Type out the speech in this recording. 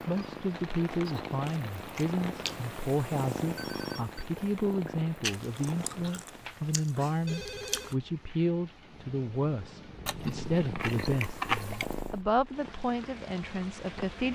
Most of the people with fine in prisons and poor houses are pitiable examples of the influence of an environment which appealed to the worst instead of to the best. Above the point of entrance of Cathedral